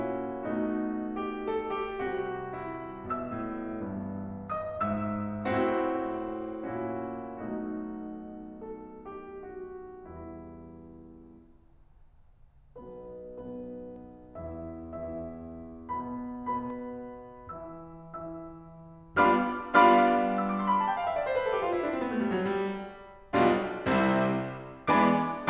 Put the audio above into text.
(no speech)